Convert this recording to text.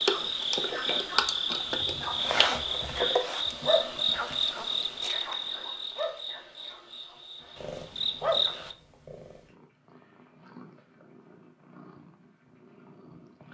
(no speech)